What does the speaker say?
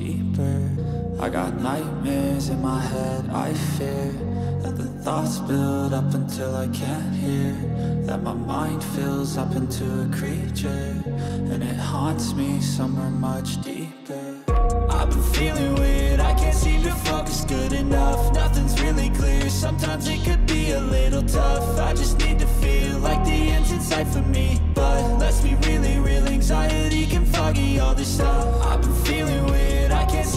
deeper. I got nightmares in my head, I fear that the thoughts build up until I can't hear, that my mind fills up into a creature, and it haunts me somewhere much deeper. I've been feeling weird, I can't seem to focus good enough. Nothing's really clear, sometimes it could be a little tough. I just need to feel like the end's in sight for me, but let's be really real, anxiety can foggy all this stuff. I've been feeling weird, I can't